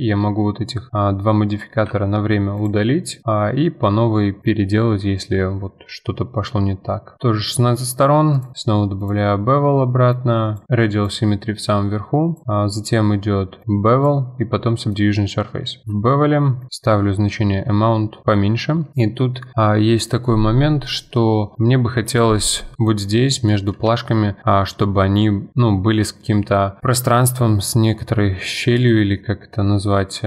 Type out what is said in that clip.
я могу вот этих два модификатора на время удалить и по новой переделать, если вот что-то пошло не так. Тоже 16 сторон. Снова добавляю bevel обратно. Radial Symmetry в самом верху. Затем идет bevel и потом Subdivision Surface. В bevel ставлю значение amount поменьше. И тут есть такой момент, что мне бы хотелось вот здесь между плашками, чтобы они были с каким-то пространством, с некоторой щелью, или как это назвать,